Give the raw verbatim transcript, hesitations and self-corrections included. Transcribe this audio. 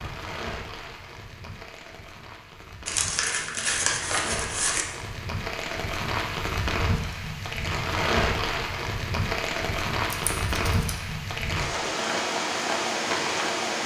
(no speech)